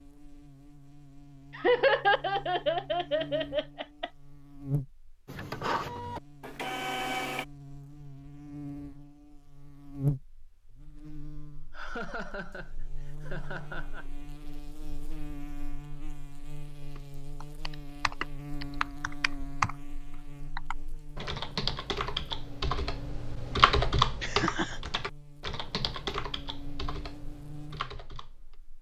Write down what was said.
(no speech)